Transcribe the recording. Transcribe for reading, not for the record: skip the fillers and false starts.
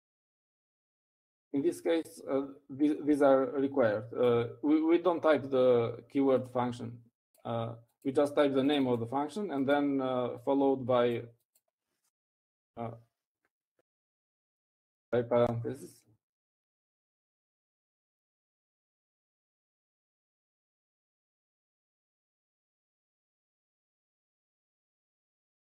In this case, these are required. We don't type the keyword function. We just type the name of the function and then followed by parentheses.